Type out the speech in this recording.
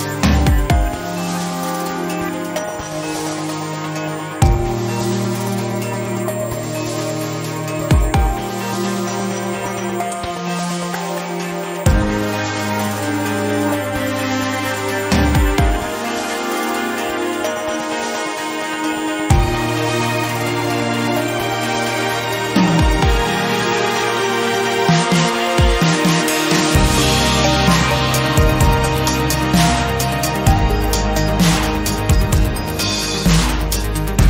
(no speech)